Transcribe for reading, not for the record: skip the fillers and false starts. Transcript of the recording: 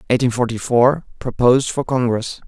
1844 – proposed for Congress.